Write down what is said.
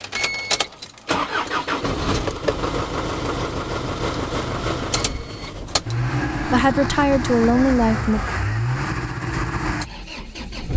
but had retired to a lonely life in the